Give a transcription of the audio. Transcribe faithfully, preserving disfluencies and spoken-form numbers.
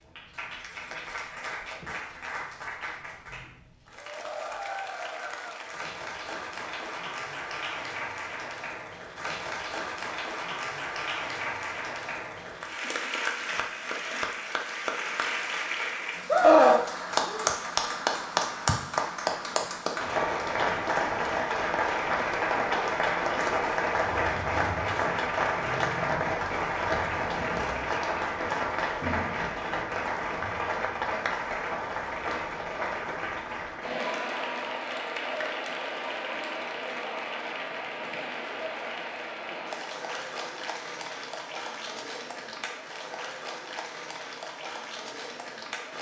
(no speech)